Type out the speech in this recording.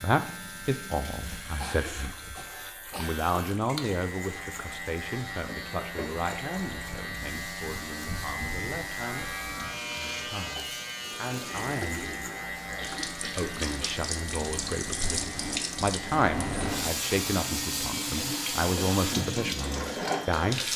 That is all I said for you. And with Algernon, the over-whisker crustacean, firmly clutched with the right hand, and so henceforth in the palm of the left hand. And I am opening and shutting the door with great rapidity. By the time I had shaken up Mrs. Thompson, I was almost at the fishmonger. Guy,